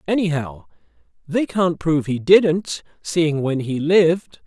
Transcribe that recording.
Anyhow, they can't prove he didn't, seeing when he lived.